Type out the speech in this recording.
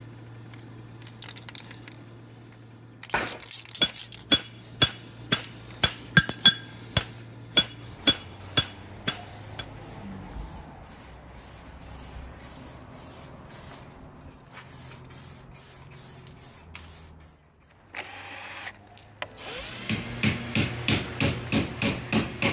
(no speech)